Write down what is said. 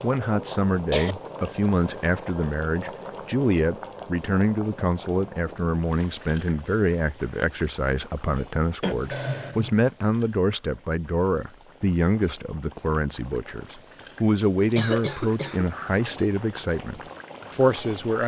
One hot summer day, a few months after the marriage, Juliet, returning to the consulate after a morning spent in very active exercise upon a tennis court, was met on the doorstep by Dora, the youngest of the Clarency Butchers, who was awaiting her approach in a high state of excitement. Forces were